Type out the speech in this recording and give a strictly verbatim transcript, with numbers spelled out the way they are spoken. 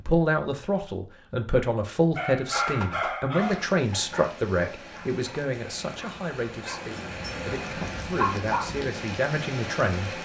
pulled out the throttle and put on a full head of steam, and when the train struck the wreck it was going at such a high rate of speed that it cut through without seriously damaging the train